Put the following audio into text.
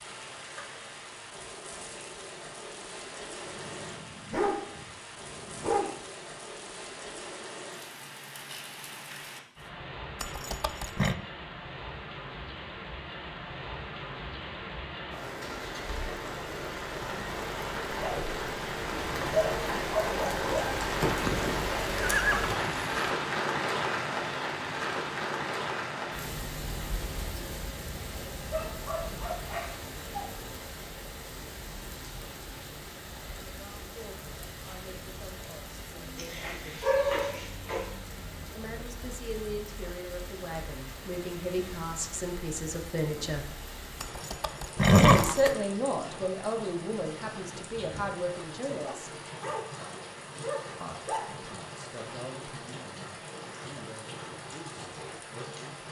In the interior of the wagon, moving heavy casks and pieces of furniture. Certainly not when the elderly woman happens to be a hard-working journalist.